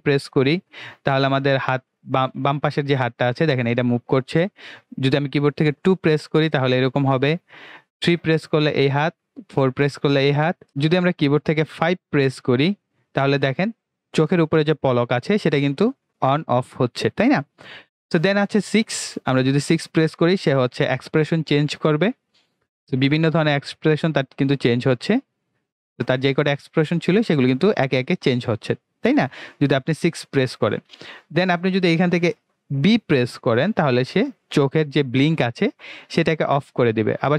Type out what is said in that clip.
Press করি তাহলে আমাদের হাত বাম পাশের যে হাতটা আছে দেখেন এটা মুভ করছে। যদি আমি কিবোর্ড থেকে 2 প্রেস করি তাহলে এরকম হবে, 3 প্রেস করলে এই হাত, 4 প্রেস করলে এই হাত। যদি আমরা কিবোর্ড থেকে 5 প্রেস করি তাহলে দেখেন চোখের উপরে যে পলক আছে সেটা কিন্তু অন অফ হচ্ছে, তাই না? তো দেন আছে 6, আমরা যদি 6 প্রেস করি সে হচ্ছে এক্সপ্রেশন চেঞ্জ করবে। তো বিভিন্ন ধরনের এক্সপ্রেশন তার কিন্তু চেঞ্জ হচ্ছে, তো তার যে কটা এক্সপ্রেশন ছিল সেগুলো কিন্তু একে একে চেঞ্জ হচ্ছে, তাই না? যদি আপনি 6 প্রেস করেন, দেন আপনি যদি এখান থেকে B প্রেস করেন তাহলে সে চোখের যে ব্লিঙ্ক আছে সেটাকে অফ করে দিবে। আবার